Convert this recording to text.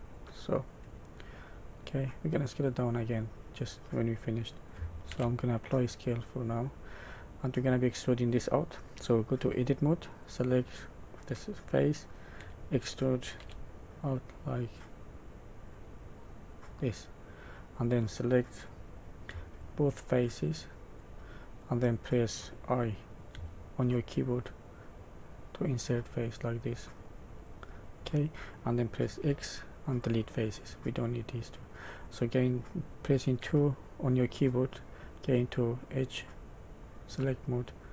So okay, we're gonna scale it down again just when we finished. So I'm gonna apply scale for now, and we're gonna be extruding this out. So go to edit mode, select this face, extrude out like this, and then select both faces, and then press I on your keyboard to insert face like this. Okay, and then press X and delete faces. We don't need these two. So again, pressing 2 on your keyboard, go into edge select mode,